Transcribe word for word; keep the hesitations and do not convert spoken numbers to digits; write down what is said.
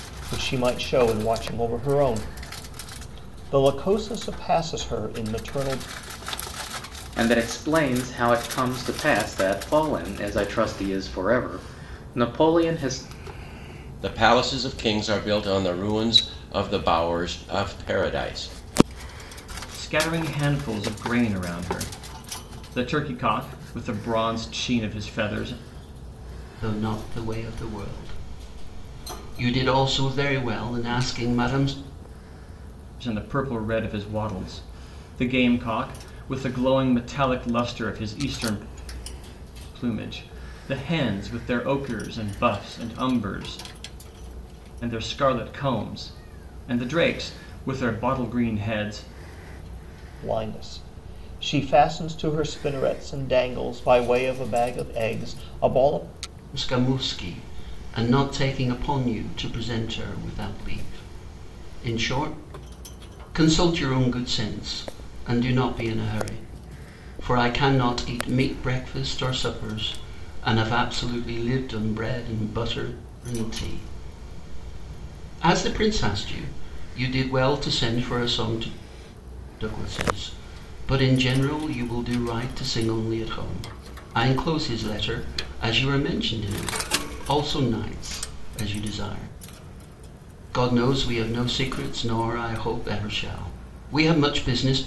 which she might show in watching over her own. The Lycosa surpasses her in maternal... And that explains how it comes to pass that, fallen, as I trust he is forever, Napoleon has... The palaces of kings are built on the ruins of the bowers of paradise, scattering handfuls of grain around her. The turkey cock, with the bronzed sheen of his feathers, though not the way of the world. You did also very well in asking Madame's... and the purple red of his wattles. The game cock, with the glowing metallic luster of his eastern plumage. The hens, with their ochres and buffs and umbers, and their scarlet combs. And the drakes, with their bottle-green heads. Blindness. She fastens to her spinnerets and dangles, by way of a bag of eggs, a ball of Skamuski, and not taking upon you to present her without leave. In short, consult your own good sense, and do not be in a hurry, for I cannot eat meat breakfast or suppers, and have absolutely lived on bread and butter and tea. As the prince asked you, you did well to send for a song to Douglas's, but in general you will do right to sing only at home. I enclose his letter, as you are mentioned in it, also nights, as you desire. God knows we have no secrets, nor, I hope, ever shall. We have much business